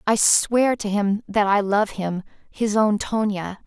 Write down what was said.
I swear to him that I love him, his own Tonya.